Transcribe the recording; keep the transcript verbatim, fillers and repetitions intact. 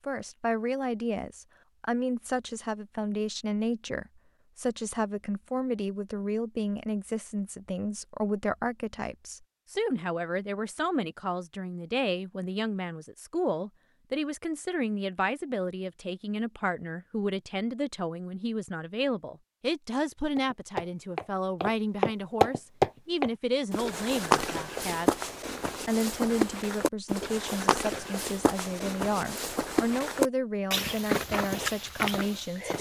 First, by real ideas, I mean such as have a foundation in nature, such as have a conformity with the real being and existence of things or with their archetypes. Soon, however, there were so many calls during the day when the young man was at school that he was considering the advisability of taking in a partner who would attend to the towing when he was not available. It does put an appetite into a fellow riding behind a horse, even if it is an old lame like that, Cad. And intended to be representations of substances as they really are, are no further real than as they are such combinations of